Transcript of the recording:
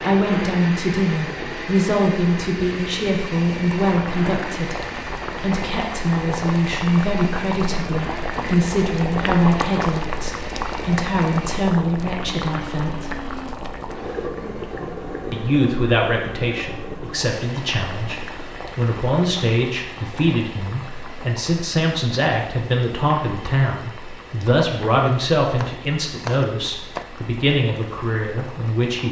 I went down to dinner, resolving to be cheerful and well conducted, and kept my resolution very creditably, considering how my head ached, and how internally wretched I felt. A youth without reputation accepted the challenge, went upon the stage, defeated him, and since Samson's act had been the talk of the town, thus brought himself into instant notice, the beginning of a career in which he